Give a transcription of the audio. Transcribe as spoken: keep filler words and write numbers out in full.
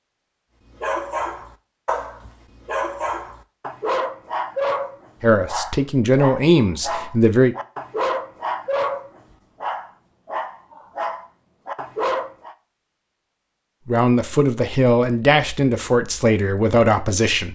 Harris, taking general aims in the very round the foot of the hill and dashed into Fort Slatter without opposition.